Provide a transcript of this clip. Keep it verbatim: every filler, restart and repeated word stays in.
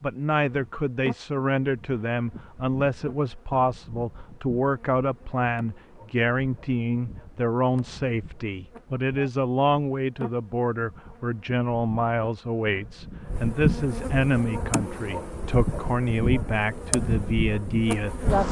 but neither could they surrender to them unless it was possible to work out a plan guaranteeing their own safety. But it is a long way to the border where General Miles awaits, and this is enemy country. Took Corneille back to the Via Dia.